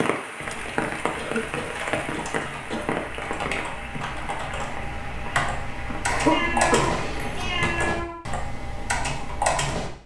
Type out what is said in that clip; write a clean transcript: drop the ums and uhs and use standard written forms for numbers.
(no speech)